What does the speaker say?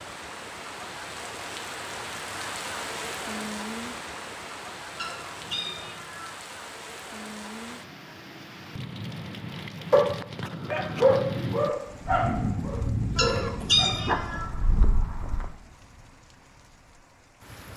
(no speech)